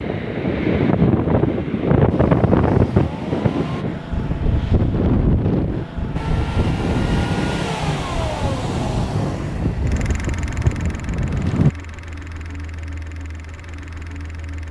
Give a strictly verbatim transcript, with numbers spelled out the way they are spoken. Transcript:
(no speech)